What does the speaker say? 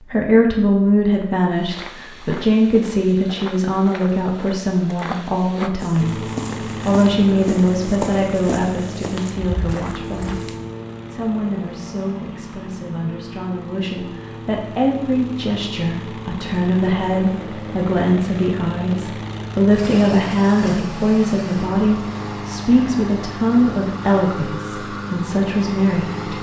Her irritable mood had vanished, but Jane could see that she was on the lookout for some more all the time, although she made the most pathetic little efforts to conceal her watchfulness. Some women are so expressive under strong emotion that every gesture, a turn of the head, a glance of the eyes, a lifting of a hand, or a poise of the body, speaks with a tongue of eloquence, and such was Mary.